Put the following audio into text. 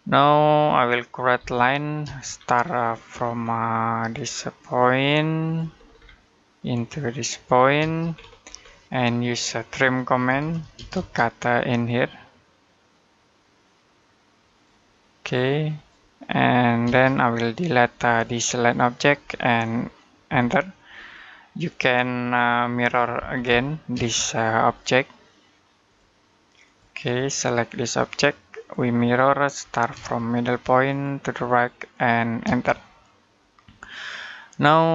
Now I will create line, start from this point into this point, and use a trim command to cut in here. Okay, and then I will delete this line object and enter. You can mirror again this object. Okay, select this object. We mirror, start from middle point to the right and enter. Now